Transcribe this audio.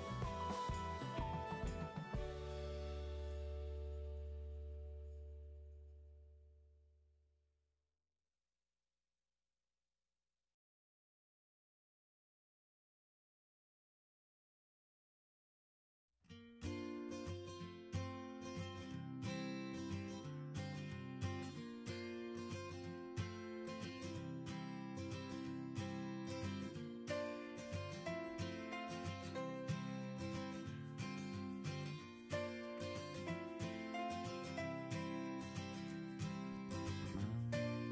(no speech)